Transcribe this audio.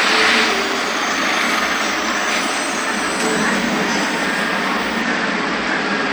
(no speech)